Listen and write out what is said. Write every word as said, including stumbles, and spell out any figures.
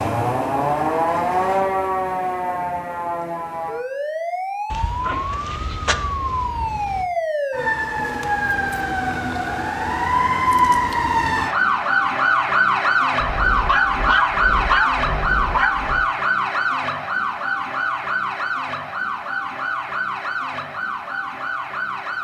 (no speech)